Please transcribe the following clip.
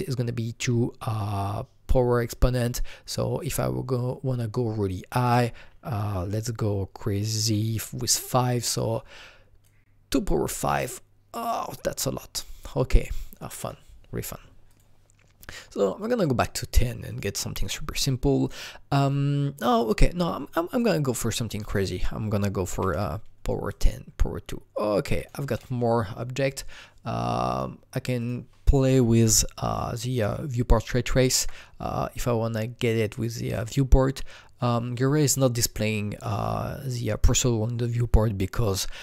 is going to be to power exponent. So if I want to go really high, let's go crazy with 5. So 2 power 5. Oh, that's a lot. Okay, fun, really fun. So I'm gonna go back to 10 and get something super simple. Oh, okay, no, I'm gonna go for something crazy. I'm gonna go for power 10, power 2. Okay, I've got more object. I can play with the viewport ray trace if I wanna get it with the viewport. Your array is not displaying the procedure on the viewport because